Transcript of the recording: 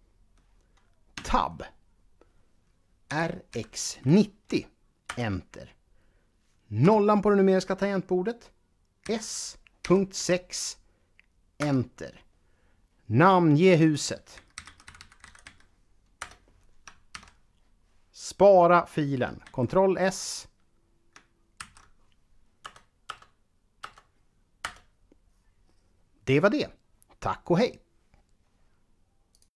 Tab. RX90. Enter. Nollan på det numeriska tangentbordet. S.6. Enter. Namnge huset. Spara filen. Ctrl S. Det var det. Tack och hej.